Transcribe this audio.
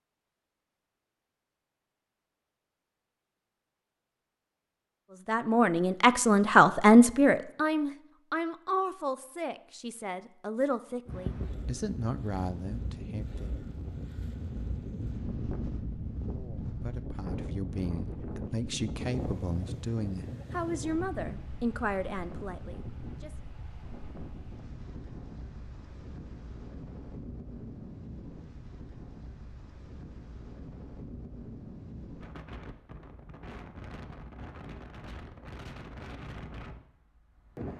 Was that morning in excellent health and spirits. I'm awful sick, she said, a little thickly. Is it not rather tempting? But a part of your being that makes you capable of doing it. How is your mother? Inquired Anne politely.